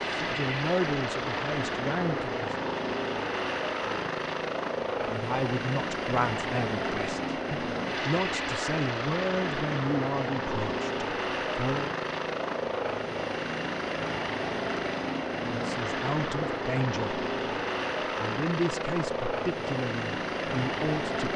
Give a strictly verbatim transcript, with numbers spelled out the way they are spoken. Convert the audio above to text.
the nobles of the host round us, and I would not grant their request, not to say a word when you are reproached, for this is out of danger, and in this case particularly, you ought to